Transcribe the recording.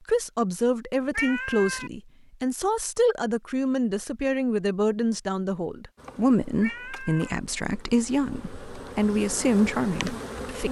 Chris observed everything closely and saw still other crewmen disappearing with their burdens down the hold. Woman, in the abstract, is young, and we assume charming.